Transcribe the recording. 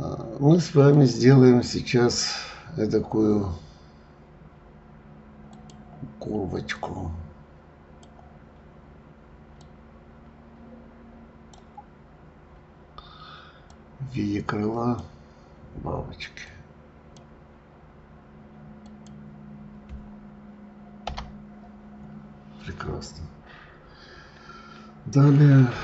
Мы с вами сделаем сейчас такую курвочку. В виде крыла бабочки. Прекрасно. Далее